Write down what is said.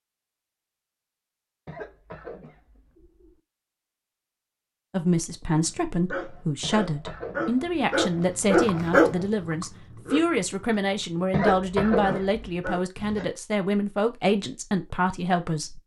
of Mrs. Panstreppen, who shuddered. In the reaction that set in after the deliverance, furious recrimination were indulged in by the lately opposed candidates, their womenfolk, agents, and party helpers.